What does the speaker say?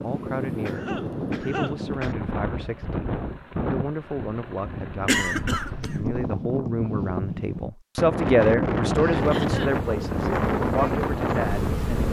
all crowded near. The table was surrounded 5 or 6 deep. What a wonderful run of luck had got wind. Nearly the whole room were round the table. Self together, restored his weapons to their places, walked over to Dad, and